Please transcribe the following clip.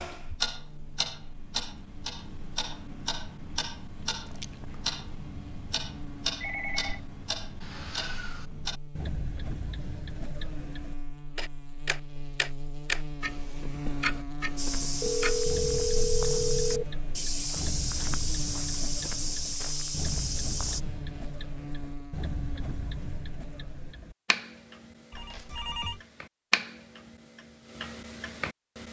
(no speech)